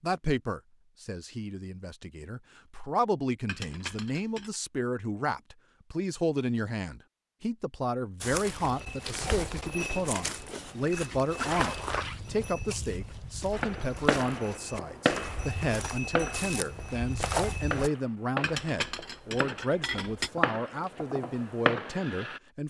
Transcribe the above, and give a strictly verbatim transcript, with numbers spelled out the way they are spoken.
"That paper," says he to the investigator, "probably contains the name of the spirit who rapped. Please hold it in your hand. Heat the platter very hot that the steak is to be put on. Lay the butter on it. Take up the steak, salt and pepper it on both sides, the head until tender, then split and lay them round the head, or dredge them with flour after they've been boiled tender, and